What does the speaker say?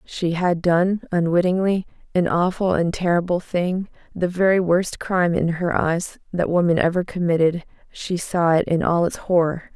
She had done, unwittingly, an awful and terrible thing, the very worst crime in her eyes that woman ever committed. She saw it in all its horror.